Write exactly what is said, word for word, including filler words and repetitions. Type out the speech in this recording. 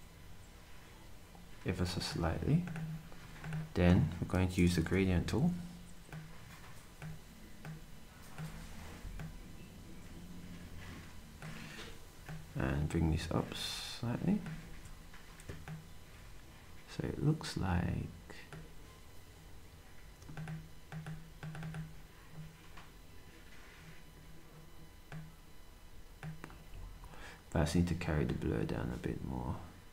ever so slightly. Then we're going to use the gradient tool. And bring this up slightly. So it looks like I just need to carry the blur down a bit more.